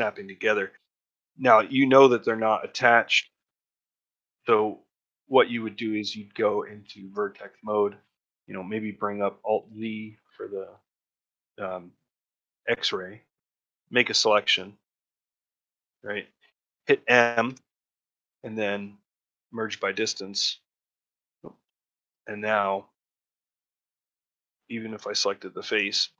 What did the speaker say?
snapping together. Now, you know that they're not attached. So what you would do is you'd go into vertex mode, you know, maybe bring up Alt-Z for the X-ray, make a selection, right? Hit M, and then merge by distance. And now, even if I selected the face,